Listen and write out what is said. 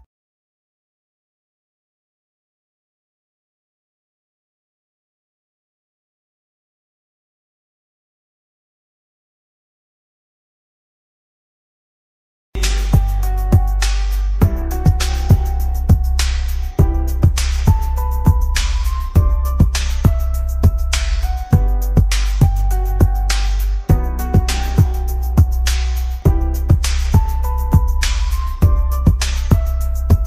(no speech)